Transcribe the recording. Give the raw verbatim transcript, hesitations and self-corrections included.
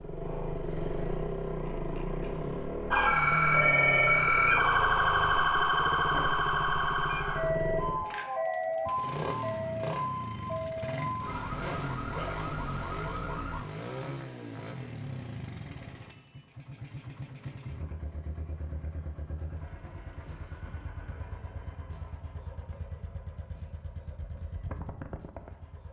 (no speech)